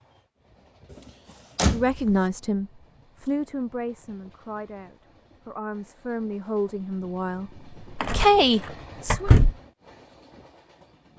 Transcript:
She recognised him, flew to embrace him and cried out, her arms firmly holding him the while. "Kay! Swim!"